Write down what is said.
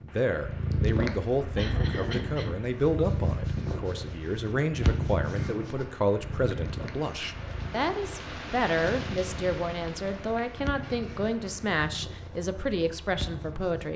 There, they read the whole thing from cover to cover, and they build up on it, in the course of years, a range of acquirement that would put a college president to the blush. That is better, Miss Dearborn answered, though I cannot think going to smash is a pretty expression for poetry.